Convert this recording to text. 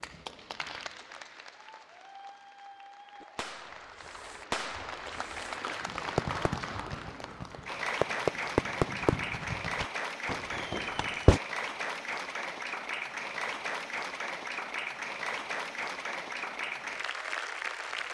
(no speech)